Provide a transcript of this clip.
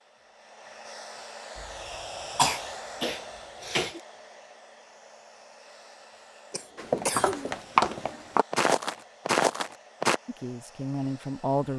Monkeys came running from all directions.